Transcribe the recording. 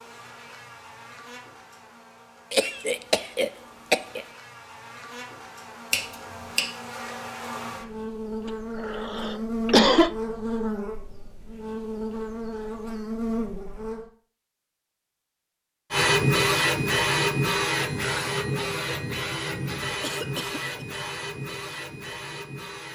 (no speech)